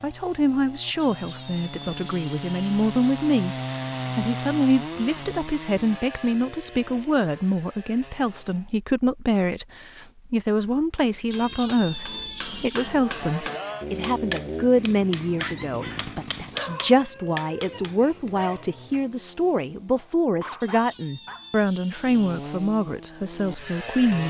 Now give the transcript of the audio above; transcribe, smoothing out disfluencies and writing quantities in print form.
I told him I was sure Helstonleigh did not agree with him any more than with me, and he suddenly lifted up his head and begged me not to speak a word more against Helston. He could not bear it. If there was one place he loved on earth, it was Helston. It happened a good many years ago, but that's just why it's worthwhile to hear the story before it's forgotten. Ground and framework for Margaret, herself so queenly.